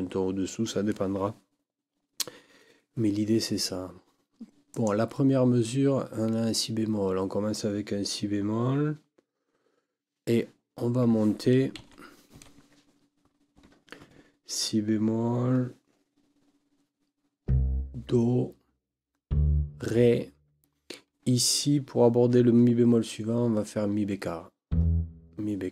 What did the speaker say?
au-dessous, ça dépendra. Mais l'idée c'est ça. Bon, la première mesure, on a un si bémol. On commence avec un si bémol. Et on va monter si bémol, do, ré. Ici, pour aborder le mi bémol suivant, on va faire mi bécard. Mi bécard.